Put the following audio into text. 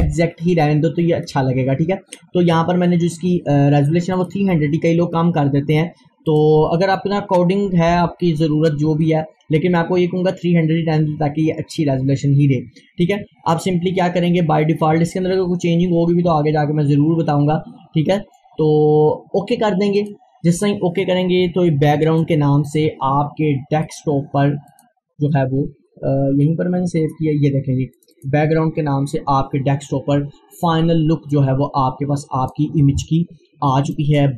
Exact ही रहने दो तो ये अच्छा लगेगा, ठीक है। तो यहाँ पर मैंने जो इसकी रेजोल्यूशन है वो 300 ही, कई लोग कम कर देते हैं। तो अगर अपना अकॉर्डिंग है आपकी ज़रूरत जो भी है, लेकिन मैं आपको ये कहूँगा 300 ही रहने दो ताकि ये अच्छी रेजोल्यूशन ही रहे, ठीक है। आप सिंपली क्या करेंगे, बाय डिफ़ॉल्ट इसके अंदर अगर कोई चेंजिंग होगी भी तो आगे जाके मैं ज़रूर बताऊँगा, ठीक है। तो ओके कर देंगे। जिस टाइम ओके करेंगे तो ये बैकग्राउंड के नाम से आपके डेस्कटॉप पर जो है वो यहीं पर मैंने सेव किया, ये देखेंगे बैकग्राउंड के नाम से आपके डेस्कटॉप पर फाइनल लुक जो है वो आपके पास आपकी इमेज की आ चुकी है।